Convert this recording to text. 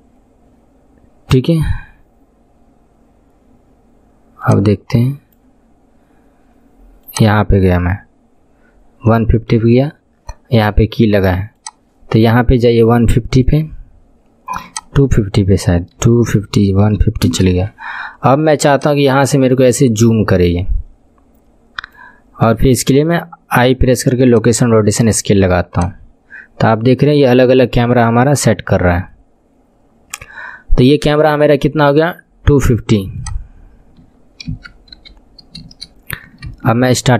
ठीक है, अब देखते हैं। यहाँ पे गया मैं 150 पे गया, यहाँ पे की लगा है तो यहाँ पे जाइए 150 पे, 250 पे शायद 250 150 चले गया। अब मैं चाहता हूँ कि यहाँ से मेरे को ऐसे जूम करे ये, और फिर इसके लिए मैं आई प्रेस करके लोकेशन रोटेशन स्केल लगाता हूँ। तो आप देख रहे हैं ये अलग अलग कैमरा हमारा सेट कर रहा है। तो ये कैमरा हमारा कितना हो गया 250। अब मैं स्टार्ट